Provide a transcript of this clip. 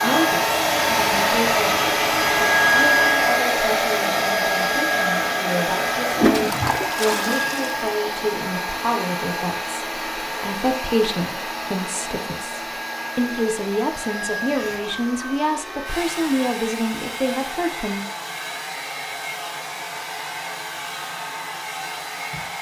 Affectation and stiffness. In case of the absence of mirror relations, we ask the person we are visiting if they have heard from